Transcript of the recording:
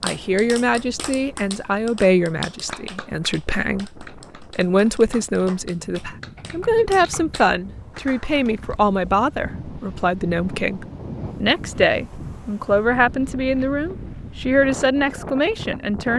"I hear your majesty, and I obey your majesty," answered Pang, and went with his gnomes into the pack. "I'm going to have some fun to repay me for all my bother," replied the Gnome King. Next day, when Clover happened to be in the room, she heard a sudden exclamation and turned